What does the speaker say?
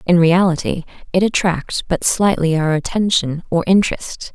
In reality, it attracts but slightly our attention or interest.